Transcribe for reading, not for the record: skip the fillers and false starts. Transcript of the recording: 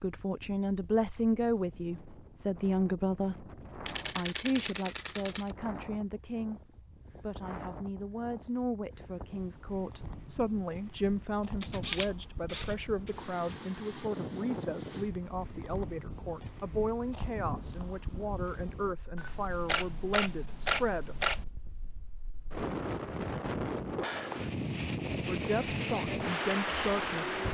"Good fortune and a blessing go with you," said the younger brother. "I too should like to serve my country and the king, but I have neither words nor wit for a king's court." Suddenly, Jim found himself wedged by the pressure of the crowd into a sort of recess leading off the elevator court, a boiling chaos in which water and earth and fire were blended, spread, where death stalked in dense darkness.